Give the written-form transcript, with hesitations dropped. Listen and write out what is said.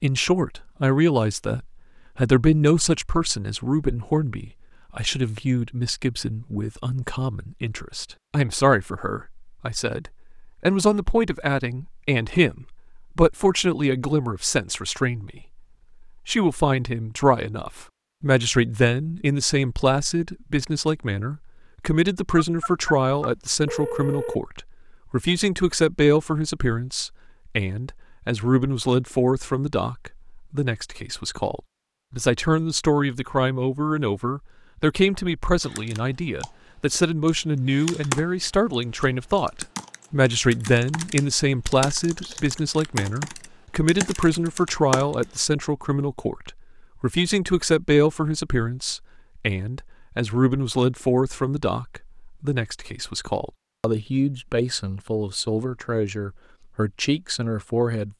In short, I realized that, had there been no such person as Reuben Hornby, I should have viewed Miss Gibson with uncommon interest. "I am sorry for her," I said, and was on the point of adding, "and him," but fortunately a glimmer of sense restrained me. "She will find him dry enough." Magistrate then, in the same placid, businesslike manner, committed the prisoner for trial at the Central Criminal Court, refusing to accept bail for his appearance, and, as Reuben was led forth from the dock, the next case was called. As I turned the story of the crime over and over, there came to me presently an idea that set in motion a new and very startling train of thought. Magistrate then, in the same placid, businesslike manner, committed the prisoner for trial at the Central Criminal Court, refusing to accept bail for his appearance, and, as Reuben was led forth from the dock, the next case was called. The huge basin full of silver treasure, her cheeks and her forehead